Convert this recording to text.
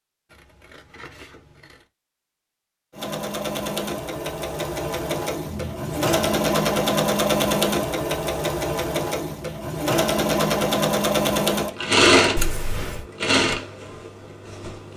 (no speech)